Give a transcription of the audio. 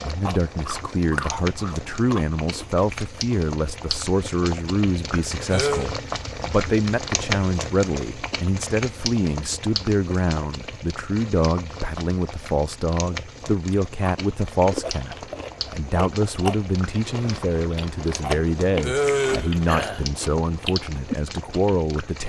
When the darkness cleared, the hearts of the true animals fell for fear lest the sorcerer's ruse be successful. But they met the challenge readily, and instead of fleeing, stood their ground, the true dog battling with the false dog, the real cat with the false cat, and doubtless would have been teaching in Fairyland to this very day, had he not been so unfortunate as to quarrel with the